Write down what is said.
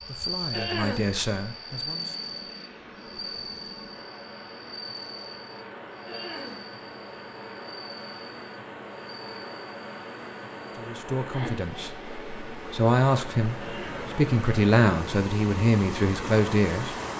The fly, my dear sir, has once... to restore confidence. So I asked him, speaking pretty loud so that he would hear me through his closed ears,